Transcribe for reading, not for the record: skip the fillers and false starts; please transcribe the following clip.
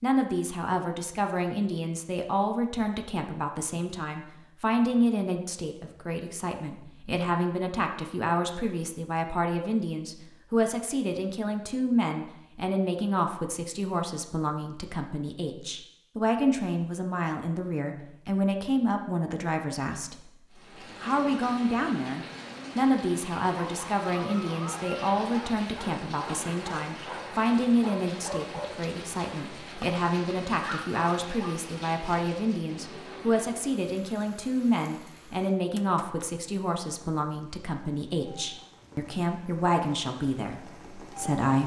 None of these, however, discovering Indians, they all returned to camp about the same time, finding it in a state of great excitement, it having been attacked a few hours previously by a party of Indians, who had succeeded in killing 2 men and in making off with 60 horses belonging to Company H. The wagon train was a mile in the rear, and when it came up, one of the drivers asked, "How are we going down there?" None of these, however, discovering Indians, they all returned to camp about the same time, finding it in a state of great excitement, it having been attacked a few hours previously by a party of Indians, who had succeeded in killing 2 men and in making off with 60 horses belonging to Company H. "Your camp, your wagon shall be there," said I.